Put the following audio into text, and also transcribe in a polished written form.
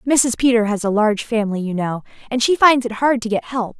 Mrs. Peter has a large family, you know, and she finds it hard to get help.